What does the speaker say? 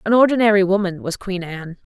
An ordinary woman was Queen Anne.